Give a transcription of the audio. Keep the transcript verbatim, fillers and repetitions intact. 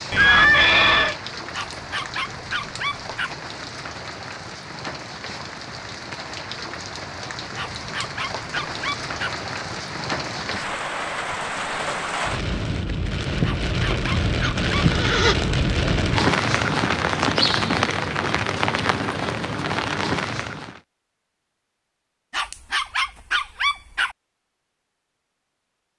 (no speech)